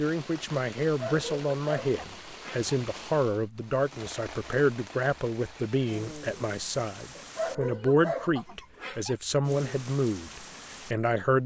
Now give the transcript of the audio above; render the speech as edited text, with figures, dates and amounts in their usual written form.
during which my hair bristled on my head, as in the horror of the darkness I prepared to grapple with the being at my side, when a board creaked as if someone had moved, and I heard